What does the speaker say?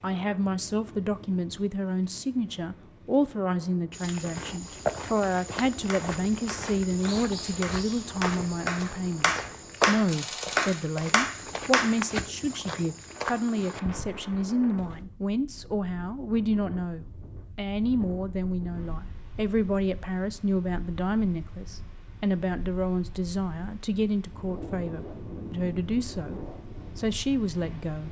I have myself the documents with her own signature authorising the transaction, for I had to let the bankers see them in order to get a little time on my own payments. No, said the lady, what message should she give? Suddenly a conception is in the mind. Whence or how, we do not know, any more than we know life. Everybody at Paris knew about the diamond necklace, and about de Rohan's desire to get into court favour, her to do so she was let go.